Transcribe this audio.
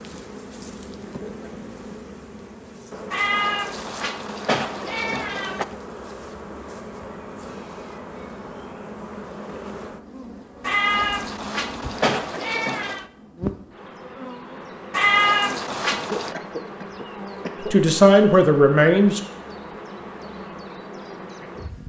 To decide where the remains